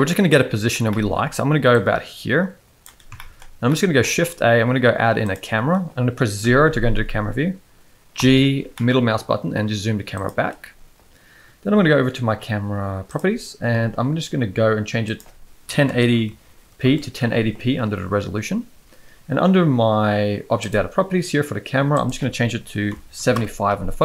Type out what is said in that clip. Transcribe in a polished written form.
We're just going to get a position that we like. So I'm going to go about here. And I'm just going to go Shift A. I'm going to go add in a camera. I'm going to press 0 to go into camera view. G, middle mouse button, and just zoom the camera back. Then I'm going to go over to my camera properties, and I'm just going to go and change it 1080p to 1080p under the resolution. And under my object data properties here for the camera, I'm just going to change it to 75 on the photo.